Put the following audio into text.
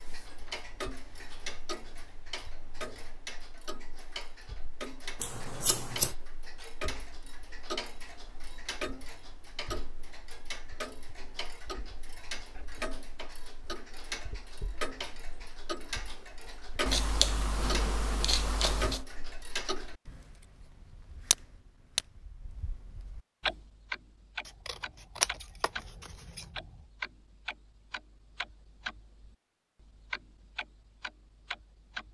(no speech)